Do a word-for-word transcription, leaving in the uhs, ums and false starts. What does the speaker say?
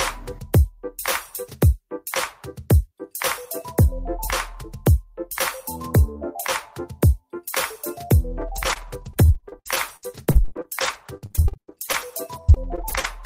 (no speech)